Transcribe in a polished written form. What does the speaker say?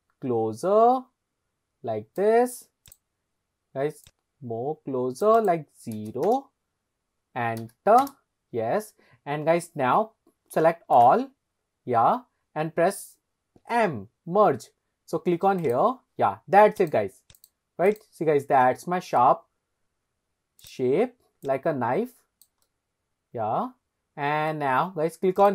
closer like this. Guys, more closer like 0. Enter. Yes. And guys, now select all. Yeah. And press M. Merge. So click on here. Yeah. That's it, guys. Right. See, guys, that's my sharp shape like a knife. Yeah. And now, guys, click on